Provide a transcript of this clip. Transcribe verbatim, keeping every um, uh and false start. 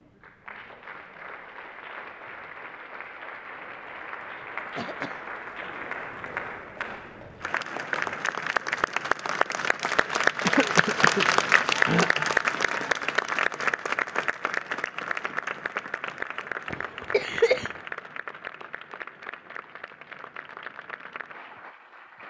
(no speech)